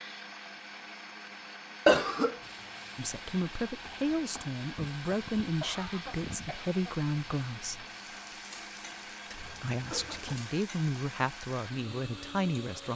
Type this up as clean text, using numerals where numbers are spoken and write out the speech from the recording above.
From set came a perfect hailstorm of broken and shattered bits of heavy ground glass. I asked Kennedy when we were half through our meal at a tiny restaurant